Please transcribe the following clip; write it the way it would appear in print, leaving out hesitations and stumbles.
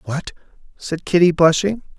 "What?" said Kitty, blushing.